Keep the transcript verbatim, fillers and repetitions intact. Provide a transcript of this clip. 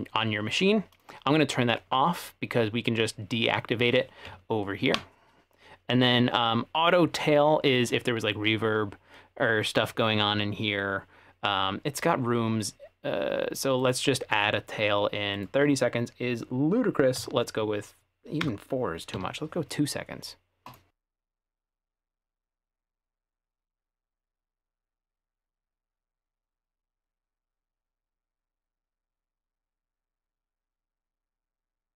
on your machine. I'm going to turn that off because we can just deactivate it over here. And then um, auto tail is if there was like reverb or stuff going on in here. Um, it's got rooms. Uh, so let's just add a tail in. thirty seconds is ludicrous. Let's go with, even four is too much. Let's go two seconds.